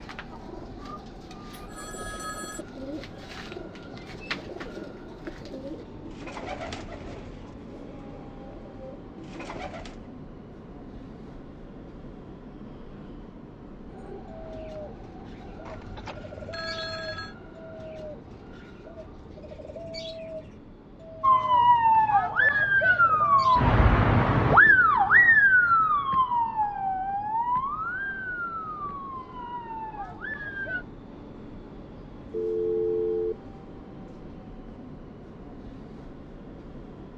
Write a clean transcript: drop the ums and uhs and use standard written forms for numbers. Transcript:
(no speech)